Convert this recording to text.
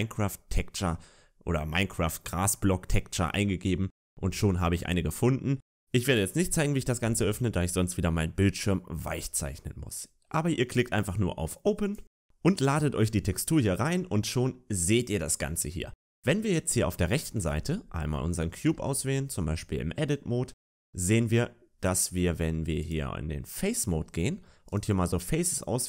Minecraft Texture oder Minecraft Grasblock Texture eingegeben und schon habe ich eine gefunden. Ich werde jetzt nicht zeigen, wie ich das Ganze öffne, da ich sonst wieder meinen Bildschirm weich zeichnen muss. Aber ihr klickt einfach nur auf Open und ladet euch die Textur hier rein und schon seht ihr das Ganze hier. Wenn wir jetzt hier auf der rechten Seite einmal unseren Cube auswählen, zum Beispiel im Edit Mode, sehen wir, dass wir, wenn wir hier in den Face Mode gehen und hier mal so Faces auswählen,